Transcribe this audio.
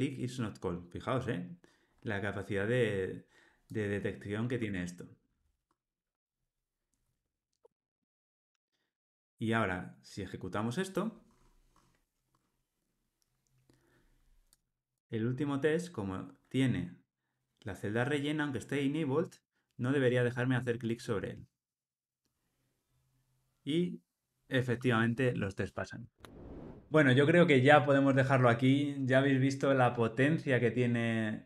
is not call. Fijaos, la capacidad de detección que tiene esto. Y ahora, si ejecutamos esto, el último test, como tiene la celda rellena, aunque esté enabled, no debería dejarme hacer clic sobre él. Y efectivamente los tests pasan. Bueno, yo creo que ya podemos dejarlo aquí. Ya habéis visto la potencia que tiene